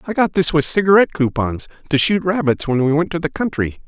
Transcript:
I got this with cigarette coupons to shoot rabbits when we went to the country.